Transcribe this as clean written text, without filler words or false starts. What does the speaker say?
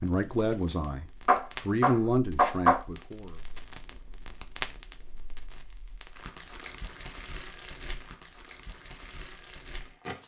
And right glad was I, for even London shrank with horror.